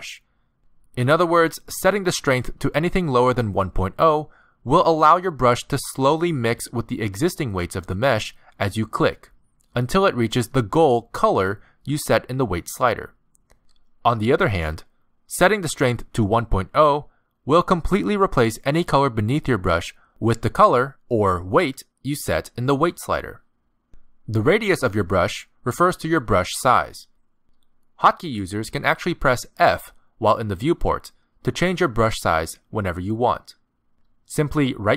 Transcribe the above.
In other words, setting the strength to anything lower than 1.0 will allow your brush to slowly mix with the existing weights of the mesh as you click, until it reaches the goal color you set in the weight slider. On the other hand, setting the strength to 1.0 will completely replace any color beneath your brush with the color, or weight, you set in the weight slider. The radius of your brush refers to your brush size. Hotkey users can actually press F while in the viewport to change your brush size whenever you want. Simply right